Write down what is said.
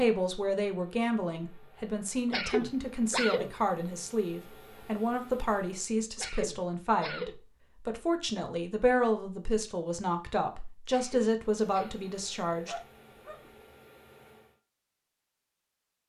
tables where they were gambling had been seen attempting to conceal a card in his sleeve, and one of the party seized his pistol and fired. But fortunately, the barrel of the pistol was knocked up, just as it was about to be discharged.